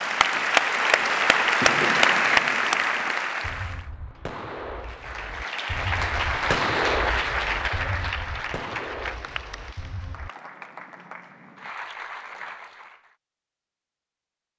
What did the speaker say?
(no speech)